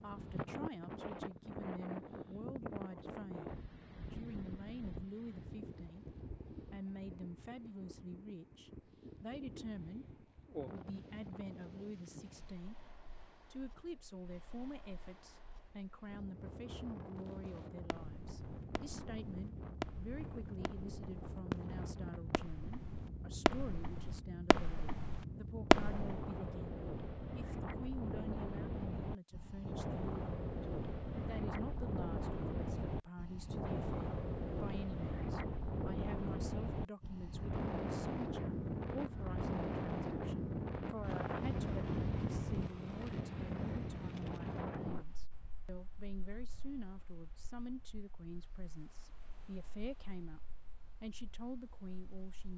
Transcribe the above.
After triumphs which had given them worldwide fame during the reign of Louis XV and made them fabulously rich, they determined, with the advent of Louis XVI, to eclipse all their former efforts and crown the professional glory of their lives. This statement very quickly elicited from the now startled German a story which astounded the lady. The poor cardinal bid again. If the Queen would only allow him the honour to furnish the Louis vault. But that is not the last of the rest of the parties to the affair, by any means. I have myself the documents with Louis's signature, authorising the transaction, for I have had to obtain his seal in order to gain a little time on my own hands. Being very soon afterwards summoned to the Queen's presence, the affair came up, and she told the Queen all she